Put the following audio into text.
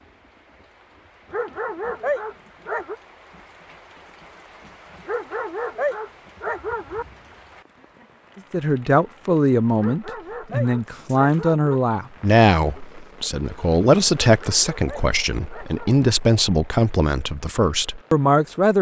Looked at her doubtfully a moment, and then climbed on her lap. "Now," said Nicole, "let us attack the second question, an indispensable complement of the first." Remarks rather